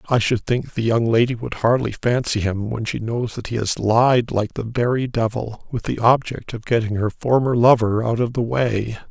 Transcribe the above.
I should think the young lady would hardly fancy him when she knows that he has lied like the very devil, with the object of getting her former lover out of the way.